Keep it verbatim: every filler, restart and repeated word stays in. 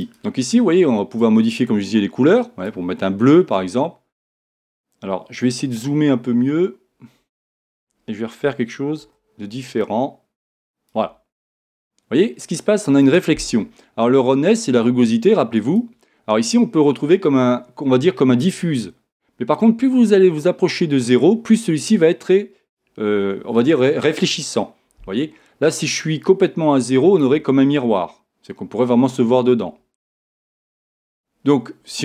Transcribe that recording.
Donc ici, vous voyez, on va pouvoir modifier, comme je disais, les couleurs, ouais, pour mettre un bleu, par exemple. Alors, je vais essayer de zoomer un peu mieux. Et je vais refaire quelque chose de différent. Voilà. Vous voyez, ce qui se passe, on a une réflexion. Alors, le roughness, c'est la rugosité, rappelez-vous. Alors ici, on peut retrouver comme un, on va dire, comme un diffuse. Mais par contre, plus vous allez vous approcher de zéro, plus celui-ci va être très, euh, on va dire, ré réfléchissant. Vous voyez, là, si je suis complètement à zéro, on aurait comme un miroir. C'est qu'on pourrait vraiment se voir dedans. Donc, si